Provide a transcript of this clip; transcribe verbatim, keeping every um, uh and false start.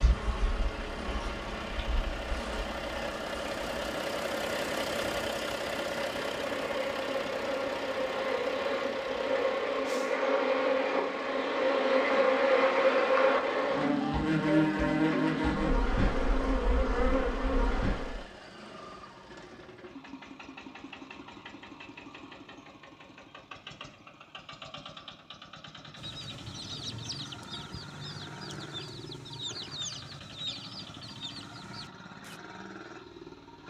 (no speech)